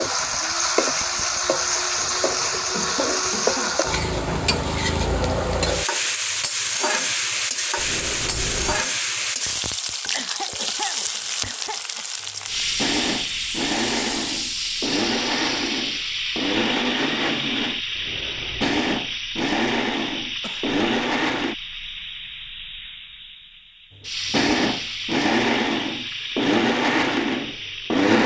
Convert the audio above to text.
(no speech)